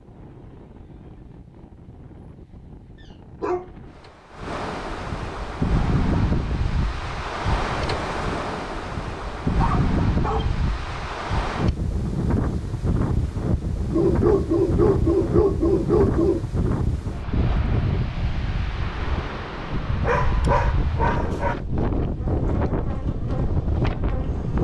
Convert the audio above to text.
(no speech)